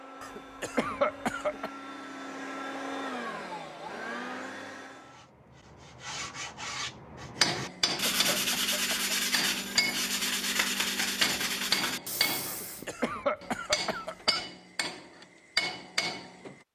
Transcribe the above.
(no speech)